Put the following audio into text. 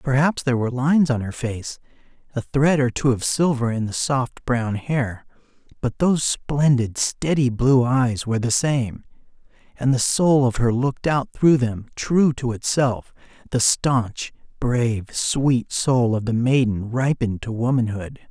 Perhaps there were lines on her face, a thread or two of silver in the soft brown hair, but those splendid, steady blue eyes were the same, and the soul of her looked out through them, true to itself, the staunch, brave, sweet soul of the maiden ripened to womanhood.